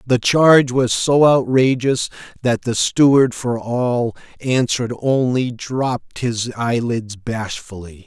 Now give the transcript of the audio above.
The charge was so outrageous that the steward for all answered only dropped his eyelids bashfully.